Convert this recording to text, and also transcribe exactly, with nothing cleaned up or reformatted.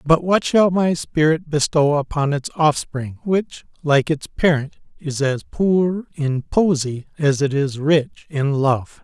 But what shall my spirit bestow upon its offspring, which, like its parent, is as poor in poesy as it is rich in love?